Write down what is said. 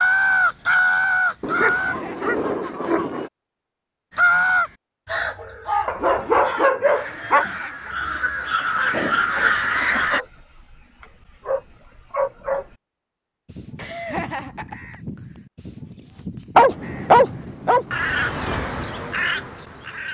(no speech)